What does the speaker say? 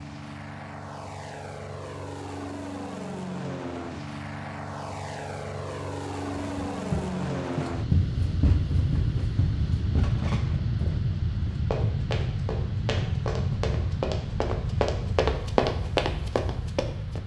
(no speech)